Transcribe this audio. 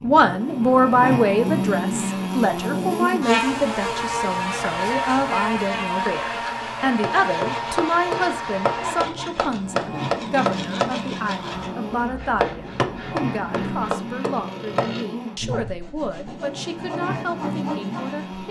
One bore by way of address, letter for my lady the Duchess so-and-so of I don't know where, and the other to my husband Sancho Panza, governor of the island of Barataria, whom God prosper longer than me. Sure they would, but she could not help thinking what a